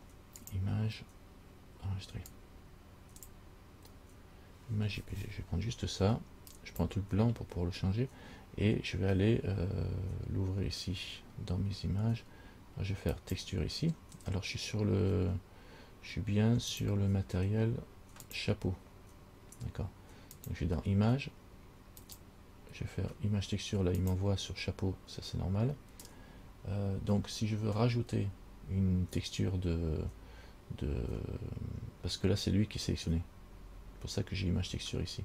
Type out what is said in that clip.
Image enregistrée. Image IPG. Je vais prendre juste ça. Je prends un truc blanc pour pouvoir le changer. Et je vais aller l'ouvrir ici dans mes images. Alors, je vais faire texture ici. Alors je suis bien sur le matériel chapeau. D'accord. Donc je vais dans image. Je vais faire image texture. Là il m'envoie sur chapeau. Ça c'est normal. Donc si je veux rajouter une texture parce que là c'est lui qui est sélectionné. C'est pour ça que j'ai image texture ici.